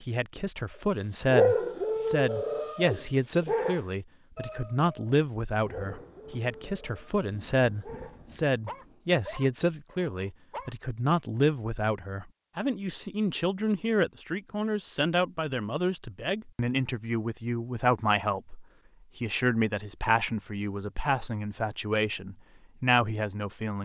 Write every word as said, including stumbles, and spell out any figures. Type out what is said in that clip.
he had kissed her foot and said, said, yes, he had said it clearly, that he could not live without her. He had kissed her foot and said, said, yes, he had said it clearly, that he could not live without her. Haven't you seen children here at the street corners sent out by their mothers to beg? In an interview with you without my help, he assured me that his passion for you was a passing infatuation. Now he has no feeling